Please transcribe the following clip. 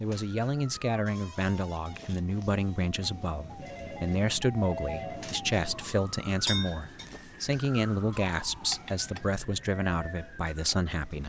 There was a yelling and scattering of Bandalog in the new budding branches above, and there stood Mowgli, his chest filled to answer more, sinking in little gasps as the breath was driven out of it by this unhappiness.